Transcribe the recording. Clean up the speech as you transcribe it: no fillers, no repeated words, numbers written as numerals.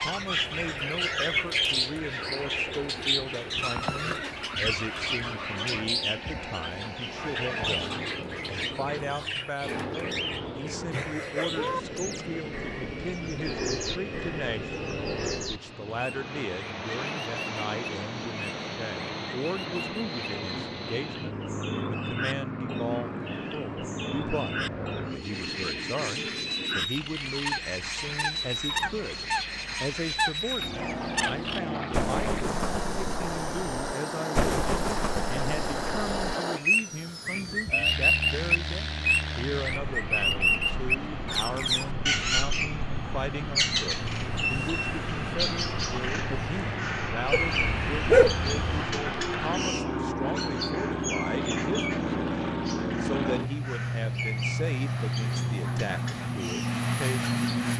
Thomas made no effort to reinforce Schofield at Franklin, as it seemed to me at the time he should have done, and fight out the battle. He simply ordered Schofield to continue his retreat to Nashville, which the latter did during that night and the next day. Ord was wounded in his engagement, and the command devolved to Fuller. Replied that he was very sorry, but he would leave as soon as he could. As a subordinate, I found that I could not do as I wished, and had determined to relieve him from duty that very day. Here another battle ensued, our men dismounting and fighting on foot, in which the Confederates were again routed and killed. Thomas was strongly fortified in his position, so that he would have been safe against the attack of Hood.